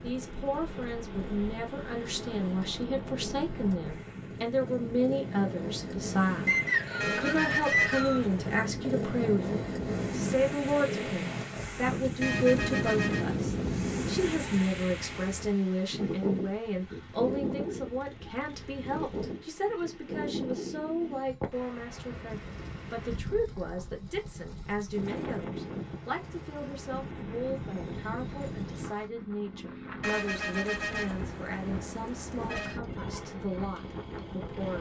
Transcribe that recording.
These poor friends would never understand why she had forsaken them, and there were many others beside. I could not help coming in to ask you to pray with me, to say the Lord's Prayer. That will do good to both of us. She has never expressed any wish in any way, and only thinks of what can't be helped. She said it was because she was so like poor Master Frederick. But the truth was that Dixon, as do many others, liked to feel herself ruled by a powerful and decided nature. Mother's little plans for adding some small comforts to the lot of the poor